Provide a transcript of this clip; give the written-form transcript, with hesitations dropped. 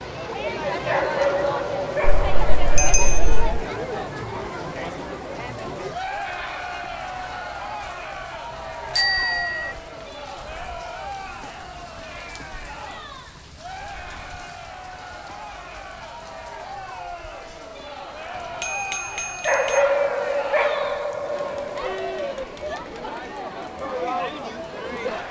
(no speech)